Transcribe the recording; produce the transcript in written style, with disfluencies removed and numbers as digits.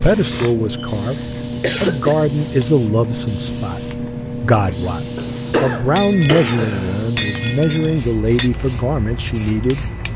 pedestal was carved, a garden is a lovesome spot. Godwat. A brown measuring worm was measuring the lady for garments she needed